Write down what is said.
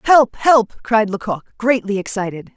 "Help! Help!" cried Lecoq, greatly excited.